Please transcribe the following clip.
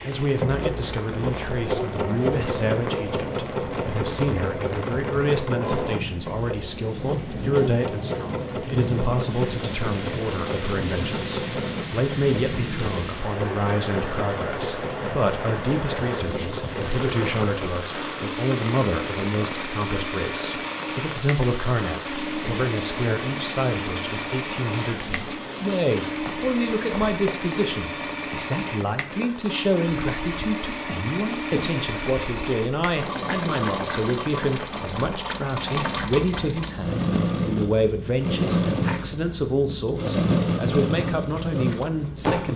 As we have not yet discovered any trace of the rude, savage Egypt, but have seen her in her very earliest manifestations already skillful, erudite, and strong, it is impossible to determine the order of her inventions. Light may yet be thrown upon her rise and progress, but our deepest researches have hitherto shown her to us as only the mother of a most accomplished race. Look at the Temple of Karnak, covering a square each side of which is 1,800 feet. Nay, only look at my disposition. Is that likely to show ingratitude to anyone? Attention to what he's doing, and I and my master will give him as much grouting ready to his hand in the way of adventures and accidents of all sorts as would make up not only 1 second